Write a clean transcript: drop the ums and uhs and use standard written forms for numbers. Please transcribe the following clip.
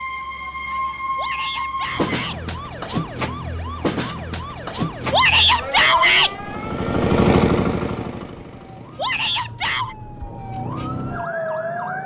(no speech)